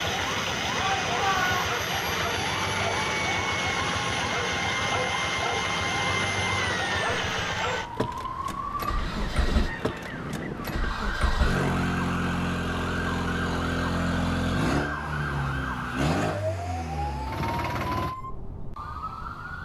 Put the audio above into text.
(no speech)